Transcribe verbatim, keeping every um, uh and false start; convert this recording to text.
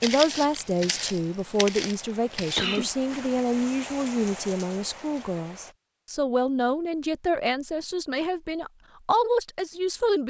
In those last days, too, before the Easter vacation, there seemed to be an unusual unity among the schoolgirls. So well known, and yet their ancestors may have been almost as useful in